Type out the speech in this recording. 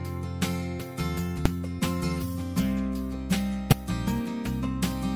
(no speech)